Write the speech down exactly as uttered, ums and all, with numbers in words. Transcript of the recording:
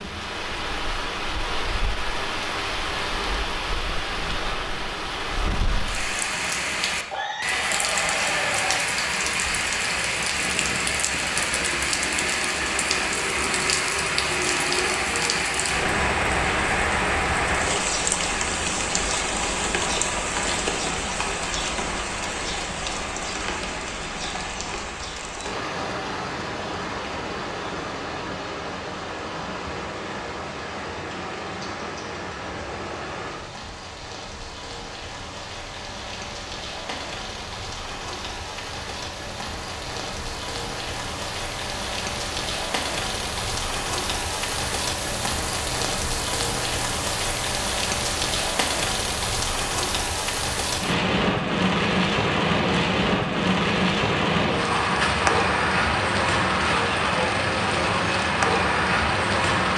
(no speech)